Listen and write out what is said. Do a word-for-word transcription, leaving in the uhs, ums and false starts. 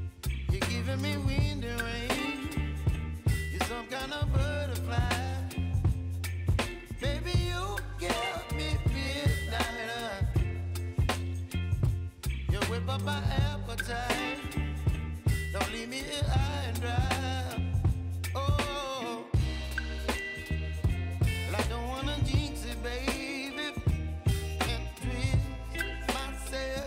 You're giving me wind and rain. You're some kind of butterfly. Baby, you give me midnight. You whip up my appetite. Don't leave me here high and dry. Oh, well, I don't wanna jinx it, baby.